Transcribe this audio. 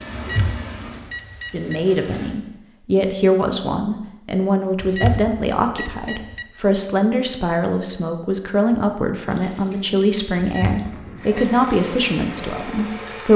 It made of any. Yet here was one, and one which was evidently occupied, for a slender spiral of smoke was curling upward from it on the chilly spring air. It could not be a fisherman's dwelling, for